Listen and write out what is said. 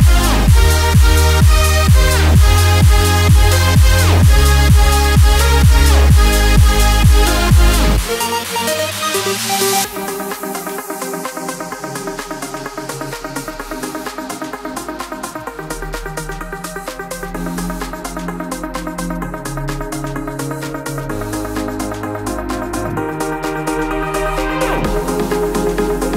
(no speech)